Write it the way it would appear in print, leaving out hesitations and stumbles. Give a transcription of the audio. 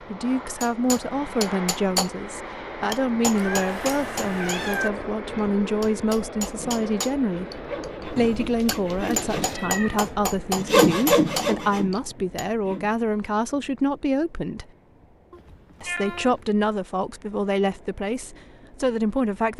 The Dukes have more to offer than the Joneses. I don't mean in the way of wealth only, but of what one enjoys most in society generally. Lady Glencora at such a time would have other things to do, and I must be there or Gatherum Castle should not be opened. They chopped another fox before they left the place, so that in point of fact